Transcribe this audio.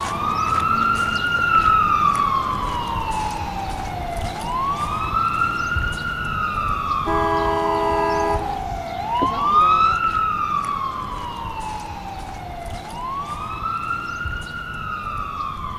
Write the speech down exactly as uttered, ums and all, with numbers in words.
(no speech)